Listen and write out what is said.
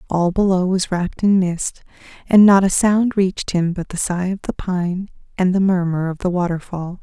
All below was wrapped in mist, and not a sound reached him but the sigh of the pine and the murmur of the waterfall.